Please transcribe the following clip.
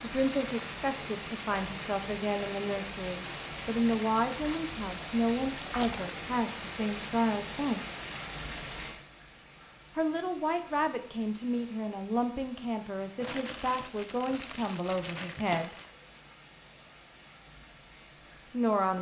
The princess expected to find herself again in the nursery, but in the wise woman's house no one ever has the same trial twice. Her little white rabbit came to meet her in a lumping canter as if his back were going to tumble over his head. Nor on